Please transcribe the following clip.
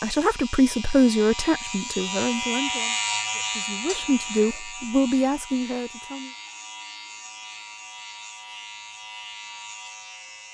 I shall have to presuppose your attachment to her and to enter on what as you wish me to do, will be asking her to tell me.